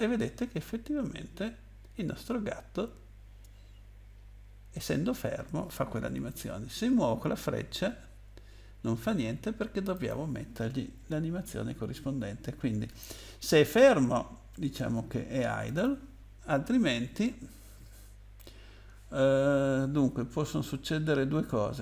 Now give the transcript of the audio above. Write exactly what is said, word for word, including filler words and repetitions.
e vedete che effettivamente il nostro gatto, essendo fermo, fa quell'animazione. Se muovo con la freccia non fa niente perché dobbiamo mettergli l'animazione corrispondente. Quindi se è fermo diciamo che è idle, altrimenti eh, dunque possono succedere due cose.